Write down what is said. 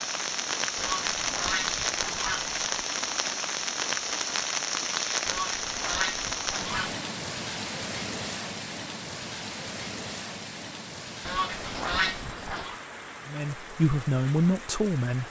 Men you have known were not tall men,